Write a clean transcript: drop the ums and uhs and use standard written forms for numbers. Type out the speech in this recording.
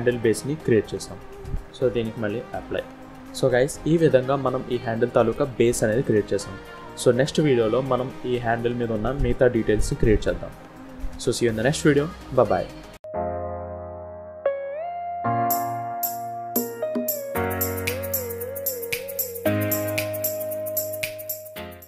Handle బేస్ని create చేసాం. So దీనికి మళ్ళీ అప్లై. సో గైస్ ఈ విధంగా మనం ఈ హ్యాండిల్ తాలూకా బేస్ అనేది క్రియేట్ చేసాం. సో నెక్స్ట్ వీడియోలో మనం ఈ హ్యాండిల్ మీద ఉన్న మిగతా డీటెయిల్స్ని క్రియేట్ చేద్దాం. So see you in the next video. Bye.